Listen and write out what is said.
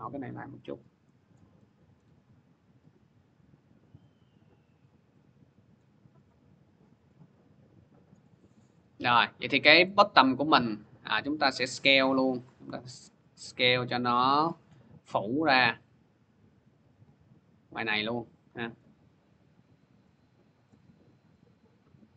cái này lại một chút. Rồi, vậy thì cái bottom của mình chúng ta sẽ scale luôn. Chúng ta scale cho nó phủ ra ngoài này luôn ha.